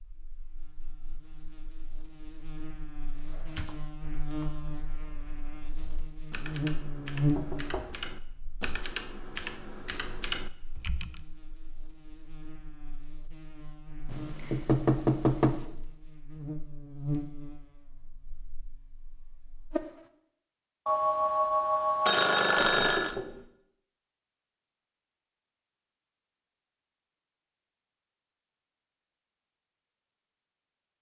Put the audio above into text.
(no speech)